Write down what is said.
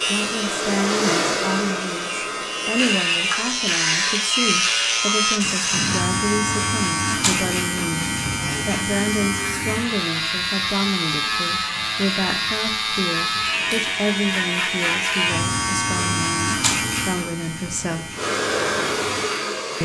Lincoln staring at his body language. Anyone with half an eye could see that the princess had gradually succumbed regarding him, that Brandon's stronger nature had dominated her with that half fear which every woman feels who loves a strong man, stronger than herself.